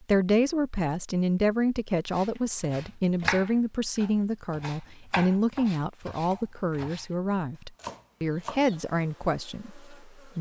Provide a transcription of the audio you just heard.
Their days were passed in endeavouring to catch all that was said, in observing the proceedings of the cardinal, and in looking out for all the couriers who arrived. "Your heads are in question.